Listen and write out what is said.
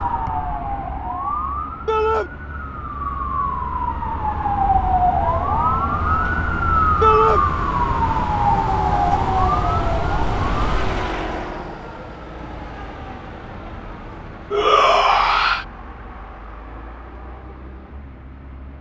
Philip! Philip!